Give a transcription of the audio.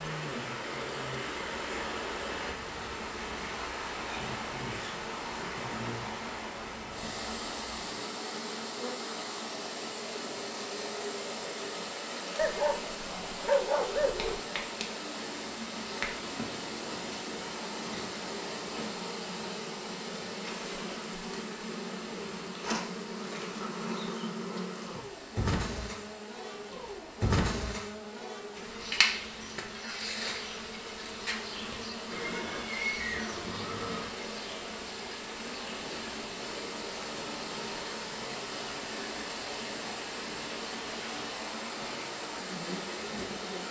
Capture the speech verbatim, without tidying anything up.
(no speech)